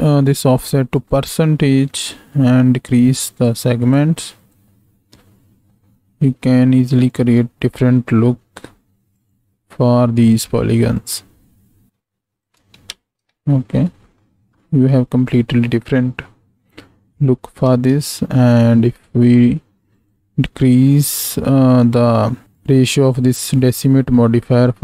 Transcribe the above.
this offset to percentage and decrease the segments. You can easily create different look for these polygons. Okay, you have completely different look for this. And if we decrease the ratio of this decimate modifier